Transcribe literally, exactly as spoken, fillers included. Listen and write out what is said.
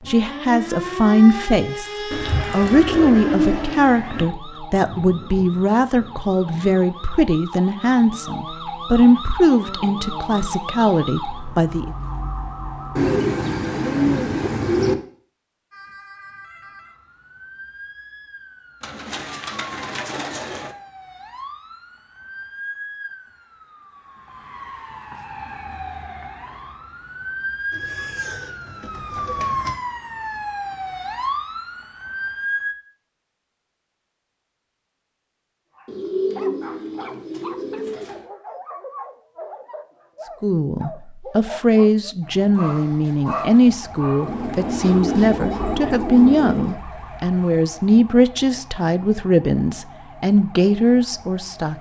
She has a fine face, originally of a character that would be rather called very pretty than handsome, but improved into classicality by the school, a phrase generally meaning any school that seems never to have been young, and wears knee breeches tied with ribbons, and gaiters or stockings.